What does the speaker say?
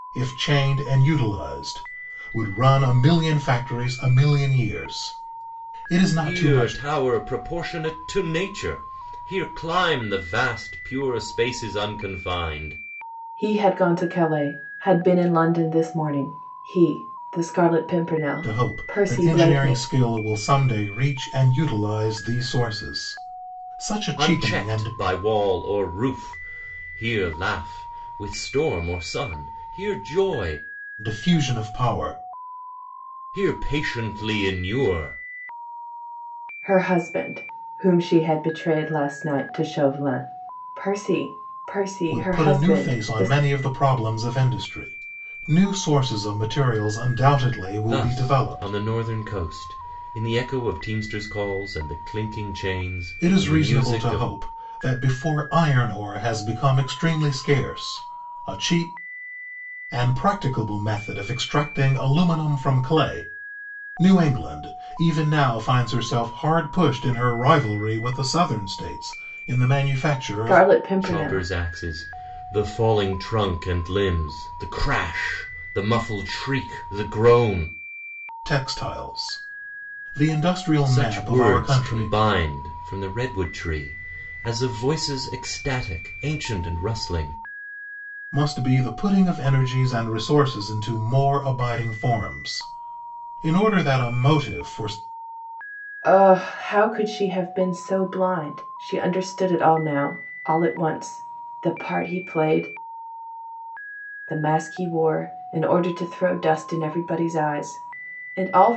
if chained and utilized, would run 1,000,000 factories 1,000,000 years. It is not too much. Here tower proportionate to nature, here climb the vast pure spaces unconfined. He had gone to Calais, had been in London this morning. He, the Scarlet Pimpernel, to hope Percy that engineering skill will someday reach and utilize these sources. Such a cheapening and by wall or roof, here laugh with storm or sun, here joy, diffusion of power, here patiently endure. Her husband, whom she had betrayed last night to Chauvelin. Percy, her husband. Put a new face on many of the problems of industry. New sources of materials undoubtedly will be developed. On the northern coast, in the echo of teamsters' calls and the clinking chains, it is reasonable to hope that before iron ore has become extremely scarce, a cheap and practicable method of extracting aluminum from clay, New England even now finds herself hard pushed in her rivalry with the southern states in the manufacture of Scarlet Pimpernel. Choppers' axes, the falling trunk and limbs, the crash, the muffled shriek, the groan. Textiles. The industrial map of our country combined from the redwood tree, as of voices ecstatic, ancient and rustling, must be the putting of energies and resources into more abiding forms, in order that a motive for... how could she have been so blind? She understood it all now, all at once. The part he played, the mask he wore, in order to throw dust in everybody's eyes, and all